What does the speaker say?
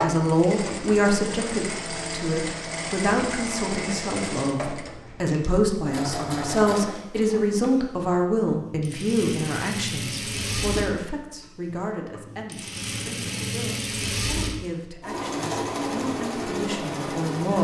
As alone, we are subjected to it without consulting self-love. As imposed by us on ourselves, it is a result of our will in view in our actions, or their effects regarded as ends. Give to actions no definition or moral